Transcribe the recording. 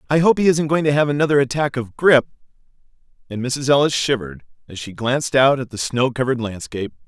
I hope he isn't going to have another attack of grippe." And Mrs. Ellis shivered as she glanced out at the snow-covered landscape.